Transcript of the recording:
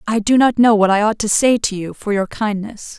I do not know what I ought to say to you for your kindness.